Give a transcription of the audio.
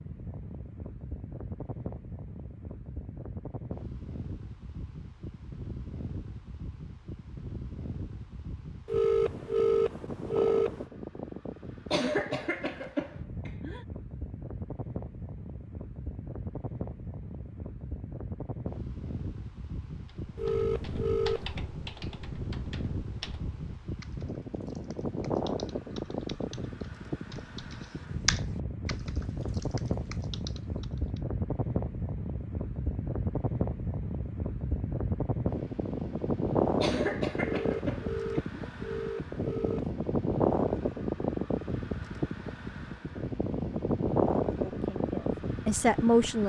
Set motionless.